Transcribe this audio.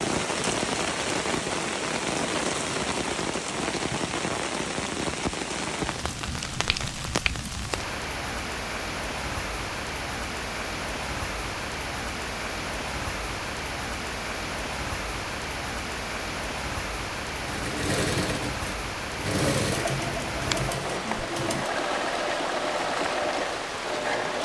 (no speech)